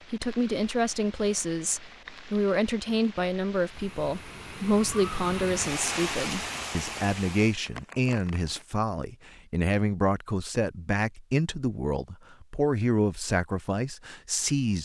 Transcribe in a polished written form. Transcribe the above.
He took me to interesting places, and we were entertained by a number of people, mostly ponderous and stupid. His abnegation and his folly in having brought Cosette back into the world, poor hero of sacrifice, seized